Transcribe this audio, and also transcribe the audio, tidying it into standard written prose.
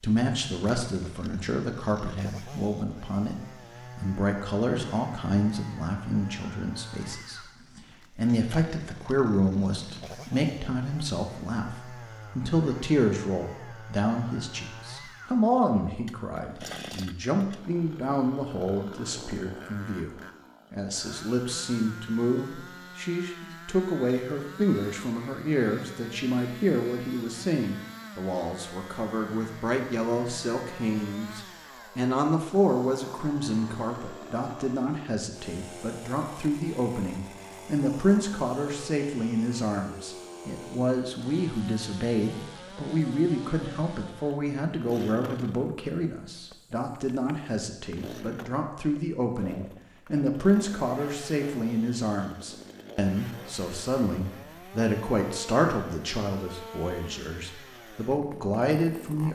To match the rest of the furniture, the carpet had woven upon it in bright colors all kinds of laughing children's faces. And the effect of the queer room was to make Todd himself laugh until the tears rolled down his cheeks. "Come on," he cried, and jumping down the hall disappeared from view. As his lips seemed to move, she took away her fingers from her ears that she might hear what he was saying. The walls were covered with bright yellow silk hangings, and on the floor was a crimson carpet. Dot did not hesitate, but dropped through the opening, and the prince caught her safely in his arms. It was we who disobeyed, but we really couldn't help it, for we had to go wherever the boat carried us. Dot did not hesitate, but dropped through the opening, and the prince caught her safely in his arms. And, so suddenly, that it quite startled the childish voyagers, the boat glided from the